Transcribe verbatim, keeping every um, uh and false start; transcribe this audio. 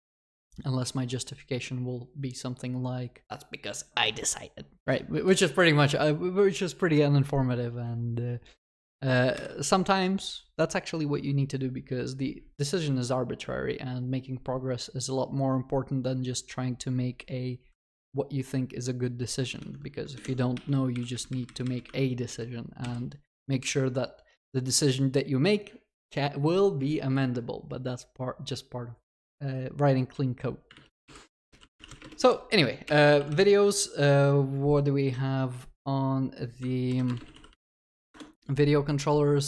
Unless my justification will be something like, that's because I decided, right? Which is pretty much, uh, which is pretty uninformative, and uh, uh, sometimes that's actually what you need to do, because the decision is arbitrary, and making progress is a lot more important than just trying to make a what you think is a good decision. Because if you don't know, you just need to make a decision and make sure that the decision that you make can, will be amendable. But that's part, just part of Uh, writing clean code. So anyway, uh, videos, uh, what do we have on the video controllers?